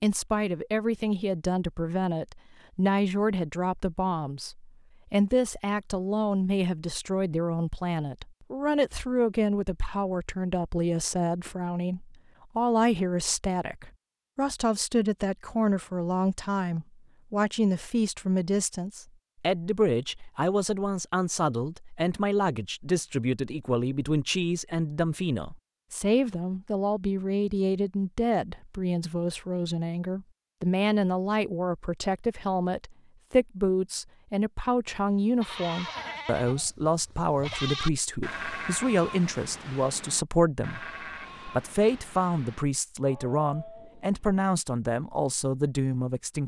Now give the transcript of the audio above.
In spite of everything he had done to prevent it, Nyjord had dropped the bombs, and this act alone may have destroyed their own planet. "Run it through again with the power turned up," Leah said, frowning. "All I hear is static." Rostov stood at that corner for a long time, watching the feast from a distance. At the bridge, I was at once unsaddled and my luggage distributed equally between Cheese and Damfino. "Save them, they'll all be radiated and dead." Brienne's voice rose in anger. The man in the light wore a protective helmet, thick boots, and a pouch-hung uniform. Pharaohs lost power through the priesthood, whose real interest was to support them. But fate found the priests later on and pronounced on them also the doom of extinction.